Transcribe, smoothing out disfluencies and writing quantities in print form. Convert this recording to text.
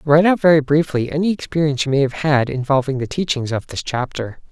Write out very briefly any experience you may have had involving the teachings of this chapter.